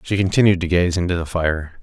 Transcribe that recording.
She continued to gaze into the fire.